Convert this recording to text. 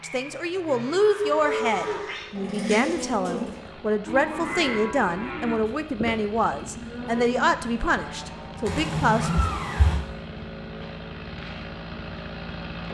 things or you will lose your head. And he began to tell him what a dreadful thing he had done, and what a wicked man he was, and that he ought to be punished. So Big Klaus